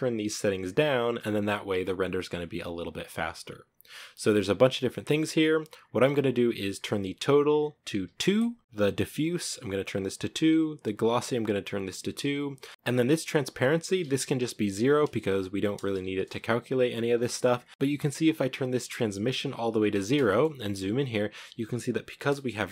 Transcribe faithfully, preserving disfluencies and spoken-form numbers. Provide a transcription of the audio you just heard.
turn these settings down, and then that way the render is going to be a little bit faster. So there's a bunch of different things here. What I'm going to do is turn the total to two, the diffuse, I'm going to turn this to two, the glossy, I'm going to turn this to two, and then this transparency, this can just be zero because we don't really need it to calculate any of this stuff. But you can see if I turn this transmission all the way to zero and zoom in here, you can see that because we have